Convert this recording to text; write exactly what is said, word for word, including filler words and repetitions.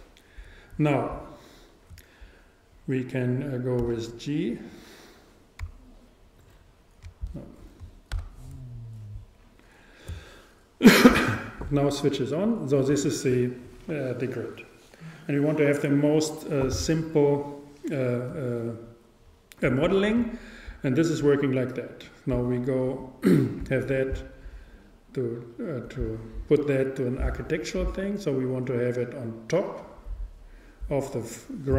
Now we can uh, go with G. No. Now switch is on. So this is the uh, the grid, and we want to have the most uh, simple uh, uh, uh, modeling, and this is working like that. Now we go have that to uh, to put that to an architectural thing. So we want to have it on top of the ground.